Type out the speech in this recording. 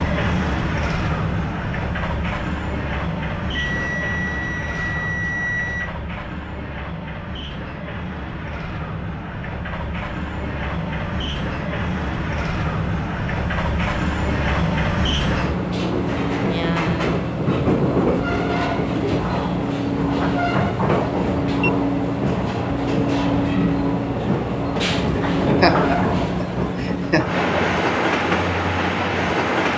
Yeah.